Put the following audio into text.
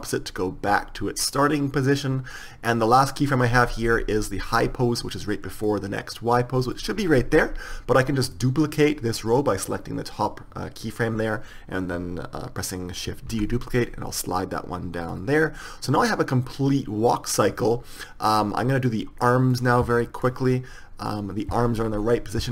it to go back to its starting position. And the last keyframe I have here is the high pose, which is right before the next Y pose, which should be right there, but I can just duplicate this row by selecting the top keyframe there and then pressing Shift D to duplicate, and I'll slide that one down there. So now I have a complete walk cycle. I'm going to do the arms now very quickly. The arms are in the right position